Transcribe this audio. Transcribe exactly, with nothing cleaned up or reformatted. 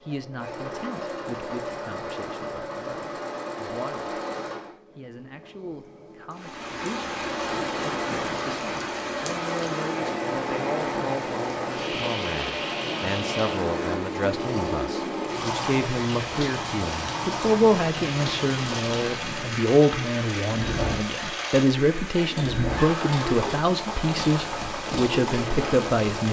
He is not content with, with the conversation about water. Water. He has an actual comic vision of, of the sea. And you will notice that they all called Olbers comrade, and several of them addressed him thus, which gave him a queer feeling. But Bobo had to answer no, and the old man warned him again that his reputation is broken into a thousand pieces which have been picked up by his